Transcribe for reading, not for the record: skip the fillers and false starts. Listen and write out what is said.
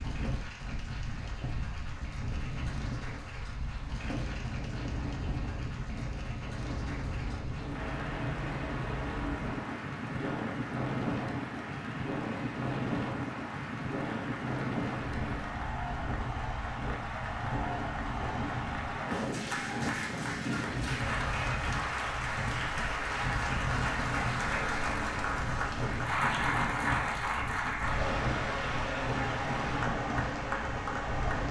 (no speech)